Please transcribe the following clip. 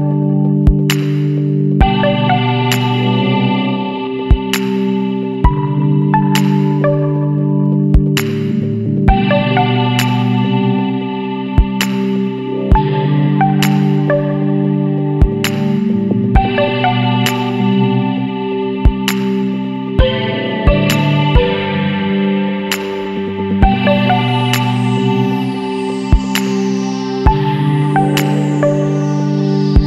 (no speech)